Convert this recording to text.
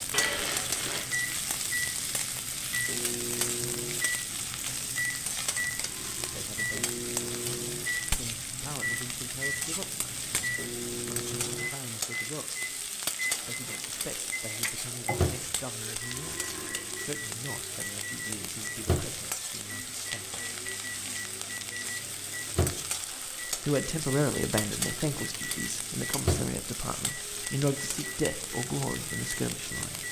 Now it is in control to give up. Fans with the rock. As you don't suspect that he becomes the next governor of New York. Certainly not spending a few years as the president of the United States. Who had temporarily abandoned their thankless duties in the commissariat department in order to seek death or glory in the skirmish line.